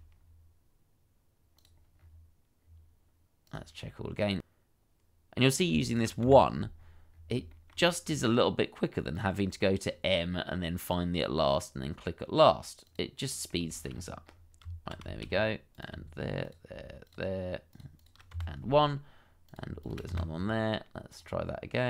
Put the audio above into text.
Let's check all again. And you'll see using this 1, it just is a little bit quicker than having to go to M and then find the at last and then click at last. It just speeds things up. Right, there we go. And there, and 1. And oh, there's another one there. Let's try that again.